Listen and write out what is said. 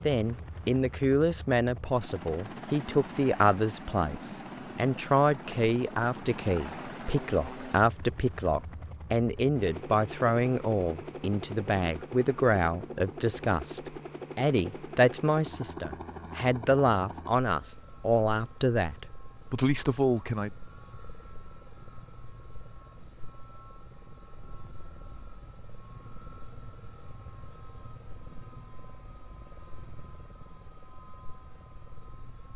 Then, in the coolest manner possible, he took the other's place, and tried key after key, picklock after picklock, and ended by throwing all into the bag with a growl of disgust. Addie, that's my sister, had the laugh on us all after that. But least of all can I...